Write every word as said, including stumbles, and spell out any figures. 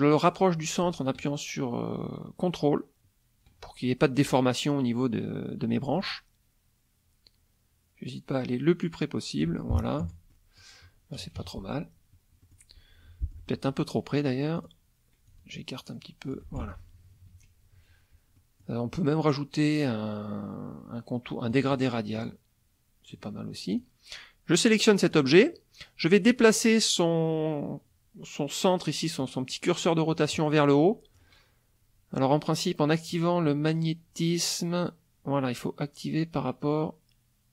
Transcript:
Je le rapproche du centre en appuyant sur euh, contrôle pour qu'il n'y ait pas de déformation au niveau de, de mes branches. J'hésite pas à aller le plus près possible, voilà. C'est pas trop mal. Peut-être un peu trop près d'ailleurs. J'écarte un petit peu, voilà. Alors, on peut même rajouter un, un contour, un dégradé radial. C'est pas mal aussi. Je sélectionne cet objet. Je vais déplacer son, son centre ici, son, son petit curseur de rotation vers le haut. Alors en principe, en activant le magnétisme, voilà, il faut activer par rapport